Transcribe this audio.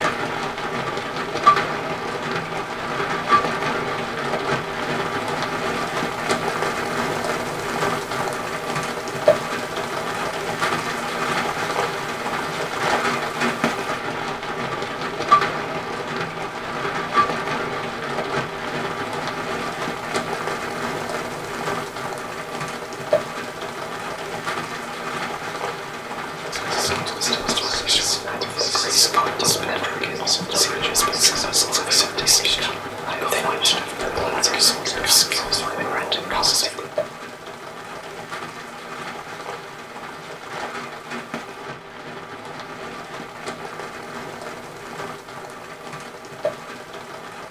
(no speech)